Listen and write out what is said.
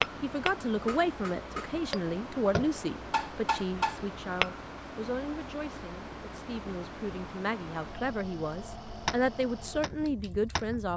He forgot to look away from it occasionally toward Lucy, but she, sweet child, was only rejoicing that Stephen was proving to Maggie how clever he was, and that they would certainly be good friends after all.